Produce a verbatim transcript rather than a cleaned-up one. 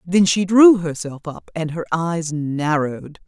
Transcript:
Then she drew herself up, and her eyes narrowed.